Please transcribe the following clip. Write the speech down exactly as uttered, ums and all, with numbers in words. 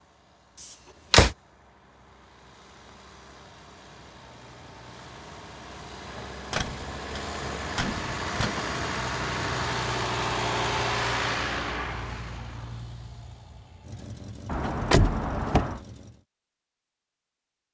(no speech)